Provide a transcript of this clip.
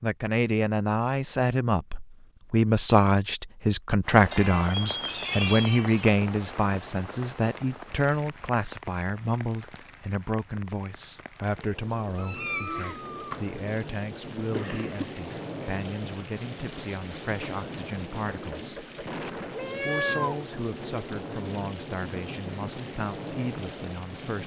The Canadian and I sat him up. We massaged his contracted arms, and when he regained his 5 senses, that eternal classifier mumbled in a broken voice. "After tomorrow," he said, "the air tanks will be empty." Companions were getting tipsy on the fresh oxygen particles. Poor souls who have suffered from long starvation mustn't pounce heedlessly on the first